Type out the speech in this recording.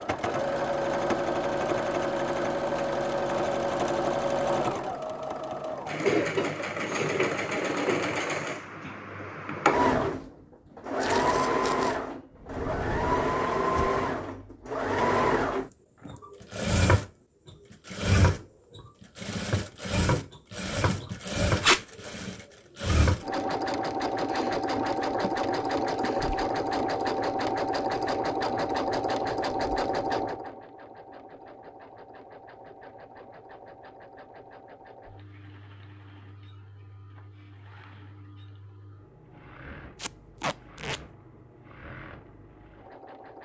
(no speech)